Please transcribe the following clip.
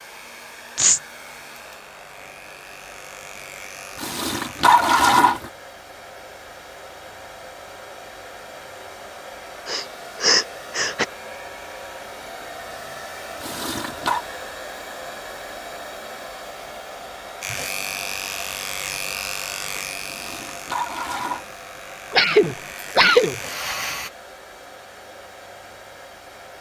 (no speech)